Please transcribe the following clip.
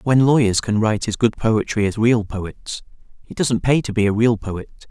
When lawyers can write as good poetry as real poets, it doesn't pay to be a real poet.